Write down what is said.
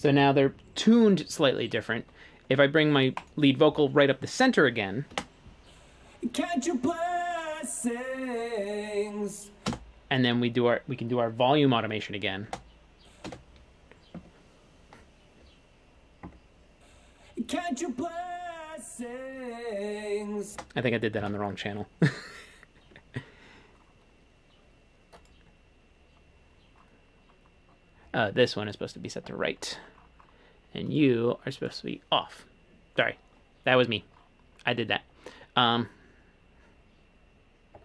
So now they're tuned slightly different. If I bring my lead vocal right up the center again. Count your blessings. And then we can do our volume automation again. Count your blessings. I think I did that on the wrong channel. This one is supposed to be set to right. And you are supposed to be off. Sorry, that was me. I did that.